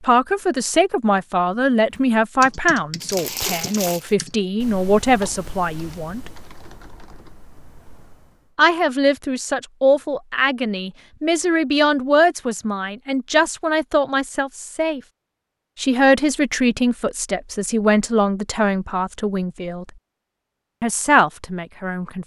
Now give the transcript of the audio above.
Parker, for the sake of my father, let me have £5, or 10, or 15, or whatever supply you want. I have lived through such awful agony. Misery beyond words was mine, and just when I thought myself safe. She heard his retreating footsteps as he went along the towing path to Wingfield. Herself to make her own confession.